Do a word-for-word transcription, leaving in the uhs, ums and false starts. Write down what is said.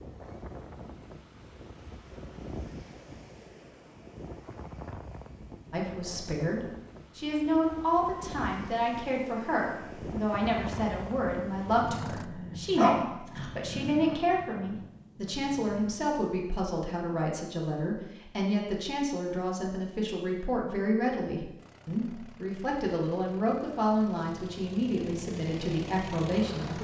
Life was spared? She has known all the time that I cared for her, though I never said a word of my love to her. She knew, but she didn't care for me." The Chancellor himself would be puzzled how to write such a letter, and yet the Chancellor draws up an official report very readily. He reflected a little and wrote the following lines which he immediately submitted to the approbation of the